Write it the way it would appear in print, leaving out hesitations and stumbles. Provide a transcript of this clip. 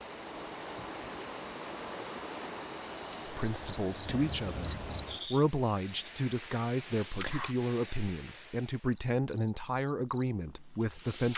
principals to each other, were obliged to disguise their particular opinions and to pretend an entire agreement with the